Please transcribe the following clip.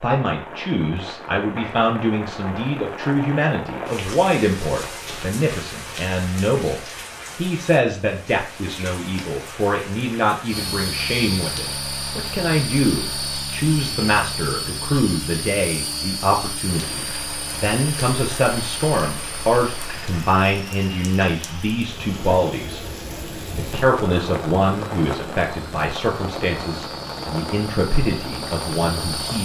If I might choose, I would be found doing some deed of true humanity, of wide import, beneficent and noble. He says that death is no evil, for it need not even bring shame with it. What can I do? Choose the master, the crew, the day, the opportunity. Then comes a sudden storm, hard to combine and unite these two qualities. The carefulness of one who is affected by circumstances, and the intrepidity of one who heeds